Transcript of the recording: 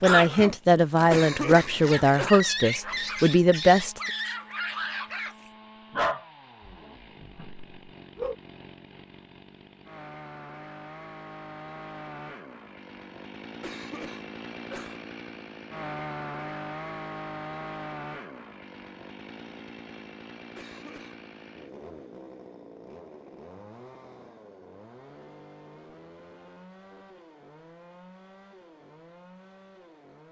when I hint that a violent rupture with our hostess would be the best.